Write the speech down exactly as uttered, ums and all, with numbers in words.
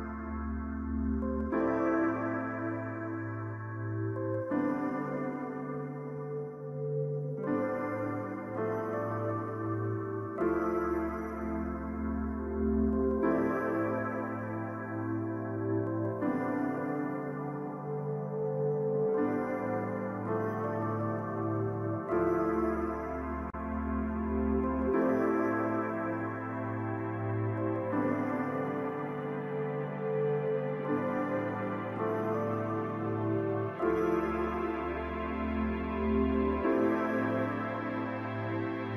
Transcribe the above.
(no speech)